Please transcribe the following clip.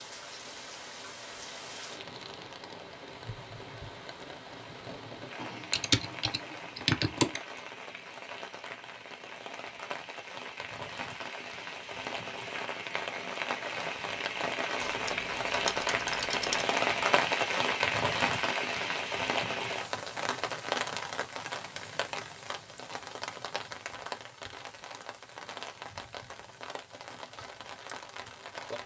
(no speech)